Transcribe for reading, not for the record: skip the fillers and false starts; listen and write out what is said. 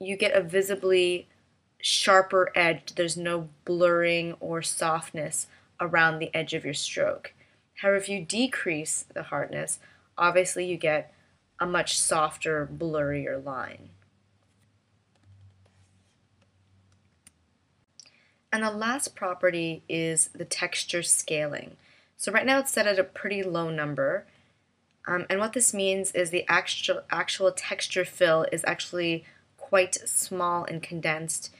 you get a visibly sharper edge. There's no blurring or softness around the edge of your stroke. However, if you decrease the hardness, obviously you get a much softer, blurrier line. And the last property is the texture scaling. So right now it's set at a pretty low number. And what this means is the actual texture fill is actually quite small and condensed